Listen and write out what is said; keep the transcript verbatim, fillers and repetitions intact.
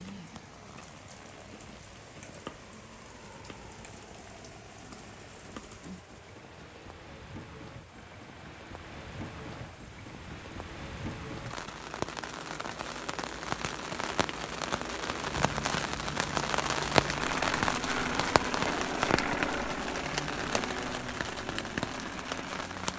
(no speech)